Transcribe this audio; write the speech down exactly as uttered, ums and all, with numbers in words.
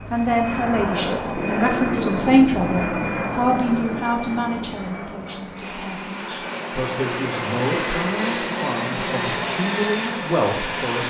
And then her ladyship, in reference to the same trouble, hardly knew how to manage her invitations to the parsonage. Because there is no permanent fund of accumulated wealth or